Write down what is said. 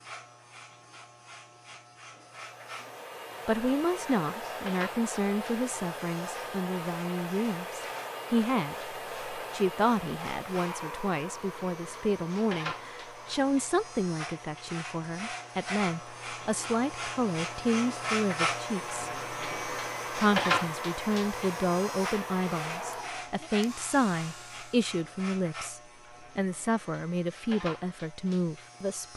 But we must not, in our concern for his sufferings, undervalue Reeves. He had, she thought he had once or twice before this fatal morning, shown something like affection for her. At length, a slight color tinged the livid cheeks. Consciousness returned to the dull, open eyeballs. A faint sigh issued from the lips, and the sufferer made a feeble effort to move. The